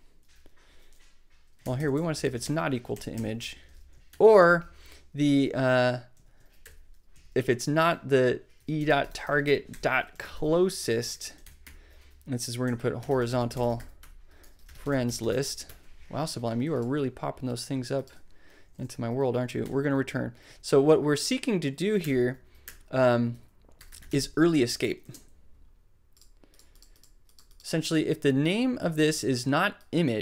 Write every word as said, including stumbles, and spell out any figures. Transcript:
Well, here we want to say if it's not equal to image, or the uh, if it's not the e dot target dot closest. This is we're going to put a horizontal friends list. Wow, Sublime, you are really popping those things up into my world, aren't you? We're going to return. So what we're seeking to do here um, is early escape. Essentially, if the name of this is not image,